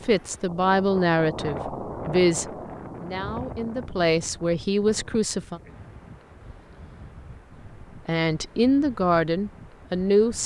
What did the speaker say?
fits the Bible narrative, viz., now in the place where he was crucified. And in the garden, a new